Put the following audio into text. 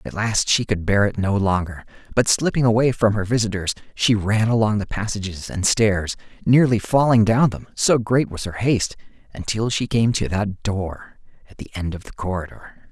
At last she could bear it no longer, but slipping away from her visitors, she ran along the passages and stairs, nearly falling down them, so great was her haste, until she came to that door at the end of the corridor.